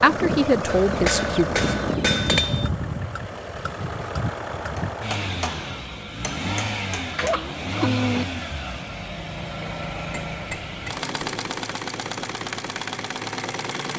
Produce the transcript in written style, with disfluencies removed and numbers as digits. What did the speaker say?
After he had told his pupils